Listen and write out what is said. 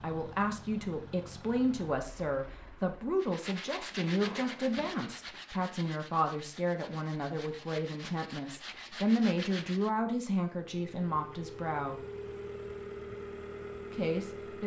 I will ask you to explain to us, sir, the brutal suggestion you have just advanced." Patsy and her father stared at one another with grave intentness. Then the Major drew out his handkerchief and mopped his brow. "Case